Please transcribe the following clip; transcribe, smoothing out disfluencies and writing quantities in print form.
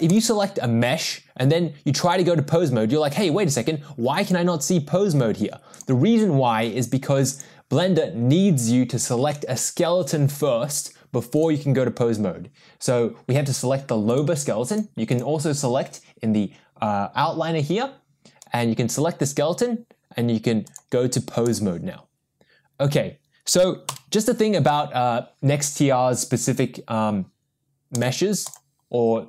if you select a mesh and then you try to go to pose mode, you're like, hey, wait a second, why can I not see pose mode here? The reason why is because Blender needs you to select a skeleton first before you can go to pose mode. So we have to select the lobar skeleton. You can also select in the outliner here, and you can select the skeleton and you can go to pose mode now. Okay, so just a thing about Nexttr's specific meshes or